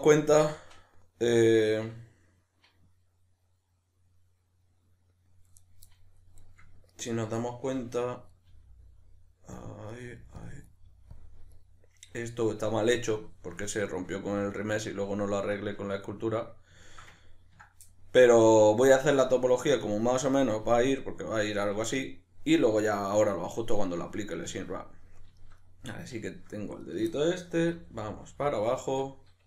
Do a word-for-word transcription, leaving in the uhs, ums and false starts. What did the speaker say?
cuenta eh, si nos damos cuenta ahí, ahí, esto está mal hecho porque se rompió con el remesh y luego no lo arreglé con la escultura, pero voy a hacer la topología como más o menos va a ir, porque va a ir algo así, y luego ya ahora lo ajusto cuando lo aplique el SceneWrap. Así que tengo el dedito este, vamos para abajo.